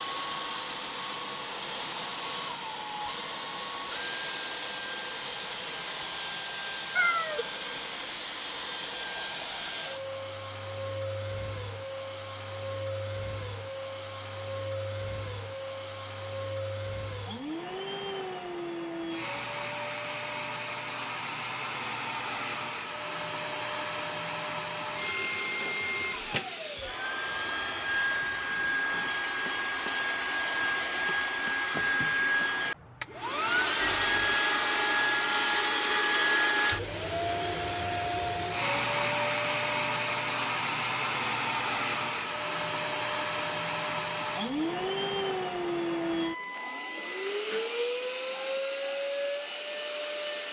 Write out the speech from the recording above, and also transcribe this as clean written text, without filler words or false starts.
(no speech)